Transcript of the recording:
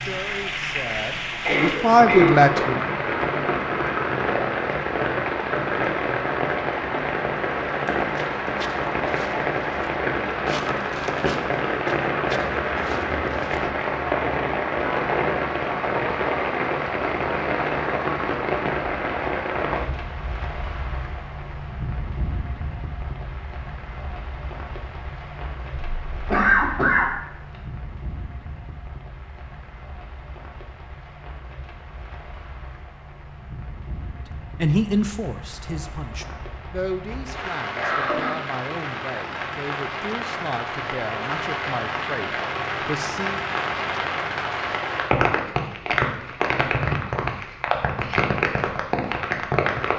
sad. If I will let you. And he enforced his punishment. Though these plans would bear my own way, they were too small to bear much of my freight. The sea...